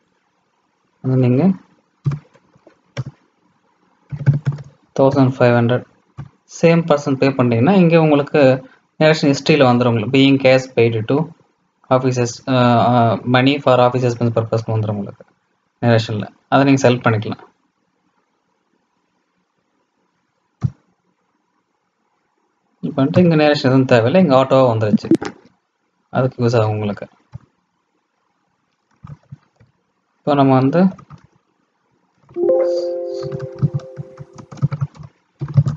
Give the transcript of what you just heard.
நீங்க 1500 same person பே பண்ணீங்கன்னா இங்க உங்களுக்கு நேரேஷன் ஹிஸ்டரியில வந்துரும். உங்களுக்கு being cash paid to offices money for office expense purpose வந்துரும் உங்களுக்கு நேரேஷன்ல. அதை நீங்க செலக்ட் பண்ணிக்கலாம். இப்போ இங்க நேரேஷன் எதுவும் தேவையில்லை, இங்க ஆட்டோவா வந்துருச்சு. அதுக்கு யூஸ் ஆகும் உங்களுக்கு. இப்போ நம்ம வந்து